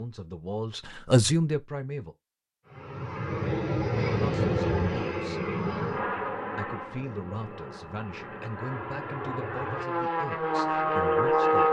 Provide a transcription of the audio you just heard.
of the walls assume their primeval. I could feel the rafters vanishing and going back into the bodies of the earths in which they